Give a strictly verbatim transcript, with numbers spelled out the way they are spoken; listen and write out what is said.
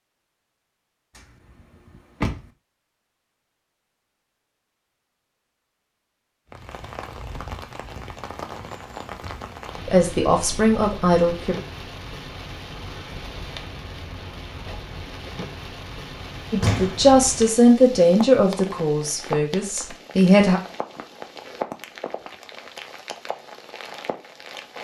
As the offspring of idol the justice and the danger of the cause, Fergus. He had